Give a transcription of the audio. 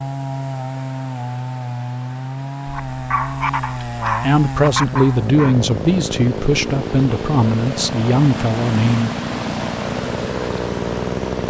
And presently the doings of these two pushed up into prominence a young fellow named